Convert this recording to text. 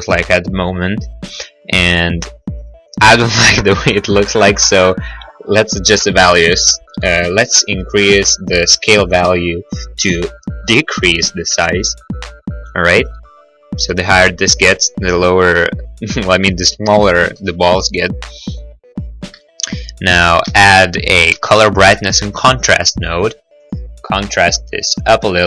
like at the moment, and I don't like the way it looks like, so let's adjust the values. Let's increase the scale value to decrease the size. Alright, so the higher this gets, the lower well, I mean the smaller the balls get. Now add a color brightness and contrast node. Contrast this up a little